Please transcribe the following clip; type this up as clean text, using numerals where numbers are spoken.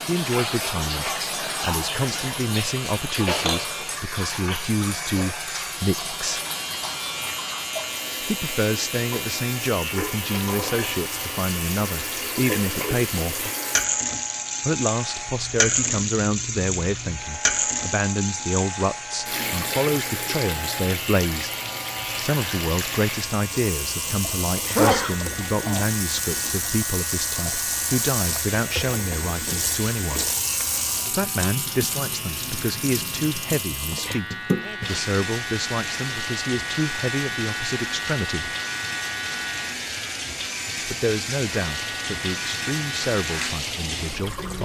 He enjoys retirement and is constantly missing opportunities because he refuses to mix. He prefers staying at the same job with congenial associates to finding another, even if it paid more. But at last, posterity comes around to their way of thinking, abandons the old ruts, and follows the trails they have blazed. Some of the world's greatest ideas have come to light first in the forgotten manuscripts of people of this type, who died without showing their writings to anyone. That man dislikes them because he is too heavy on his feet. The cerebral dislikes them because he is too heavy at the opposite extremity. But there is no doubt that the extreme cerebral type of individual